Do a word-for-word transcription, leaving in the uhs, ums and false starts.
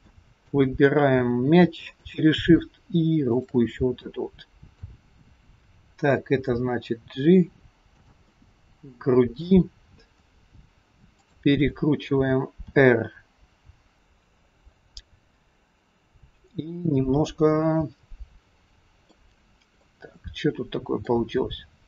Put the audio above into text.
Выбираем мяч через Shift и руку еще вот эту вот. Так, это значит G. Груди. Перекручиваем R. И немножко... Так, что тут такое получилось?